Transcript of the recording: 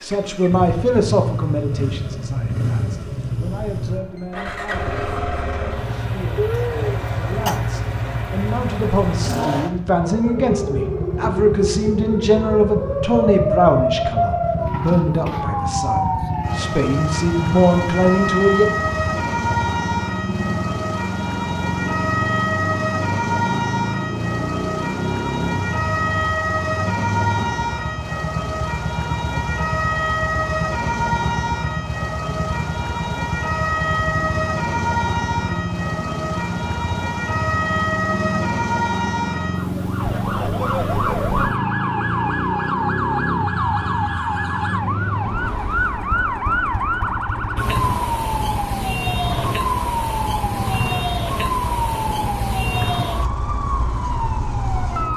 Such were my philosophical meditations as I advanced. When I observed a man relaxed and mounted upon a steed advancing against me. Africa seemed in general of a tawny brownish colour, burned up by the sun. Spain seemed more inclining to a yellow.